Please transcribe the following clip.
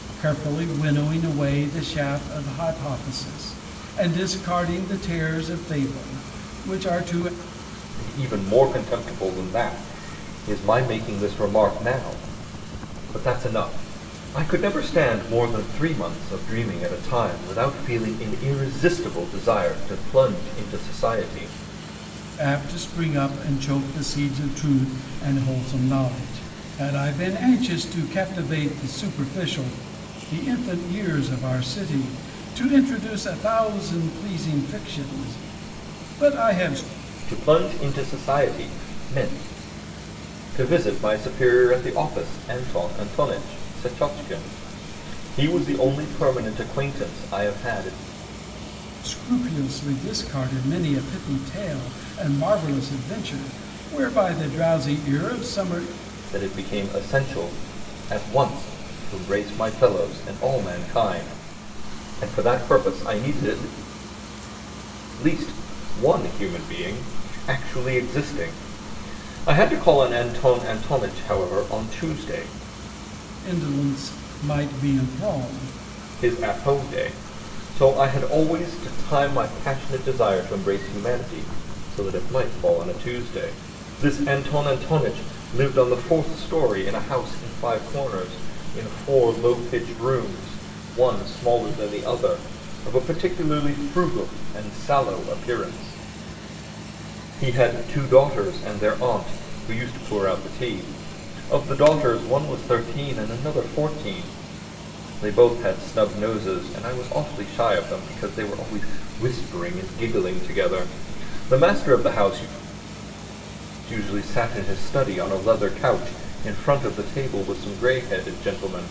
carefully winnowing away the chaff of hypothesis and discarding the tares of fable, which are too... Even more contemptible than that is my making this remark now. But that's enough. I could never stand more than 3 months of dreaming at a time without feeling an irresistible desire to plunge into society. Apt to spring up and choke the seeds of truth and wholesome knowledge. Had I been anxious to captivate the superficial, the infant years of our city, to introduce 1,000 pleasing fictions, but I have... To plunge into society meant to visit my superior at the office, Anton Antonich Sechochkin. He was the only permanent acquaintance I have had. Scrupulously discarded many a pithy tale and marvelous adventure, whereby the drowsy ear of summer... That it became essential at once to embrace my fellows and all mankind. And for that purpose I needed at least one human being actually existing. I had to call on Anton Antonich, however, on Tuesday. Indolence might be enthralled. His at-home day. So I had always to time my passionate desire to embrace humanity so that it might fall on a Tuesday. This Anton Antonich lived on the 4th story in a house in 5 corners, in 4 low-pitched rooms, one smaller than the other, of a particularly frugal and sallow appearance. He had 2 daughters and their aunt, who used to pour out the tea. Of the daughters, one was 13 and another 14. They both had snub noses, and I was awfully shy of them because they were always whispering and giggling together. The master of the house usually sat in his study on a leather couch in front of the table with some gray-headed gentlemen.